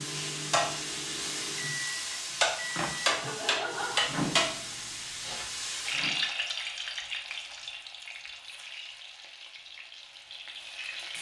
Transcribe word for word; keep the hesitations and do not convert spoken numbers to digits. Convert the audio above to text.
(no speech)